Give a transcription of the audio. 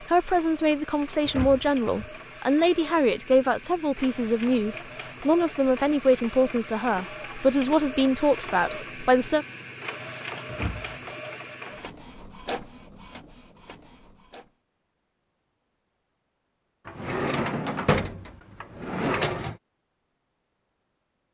Her presence made the conversation more general, and Lady Harriet gave out several pieces of news, none of them of any great importance to her, but as what had been talked about by the